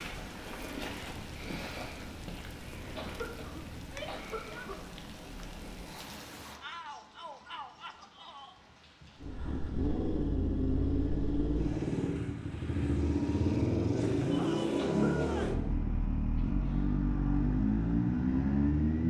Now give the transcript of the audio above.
(no speech)